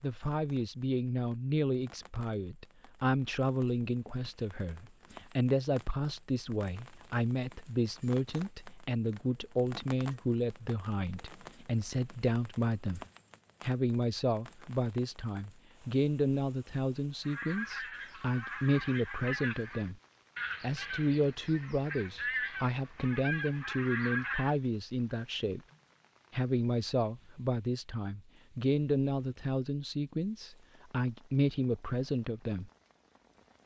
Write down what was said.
The 5 years being now nearly expired, I am traveling in quest of her, and as I passed this way I met this merchant and the good old man who led the hind, and sat down by them. Having myself by this time gained another 1,000 sequins, I made him a present of them. As to your 2 brothers, I have condemned them to remain 5 years in that shape. Having myself by this time gained another 1,000 sequins, I made him a present of them.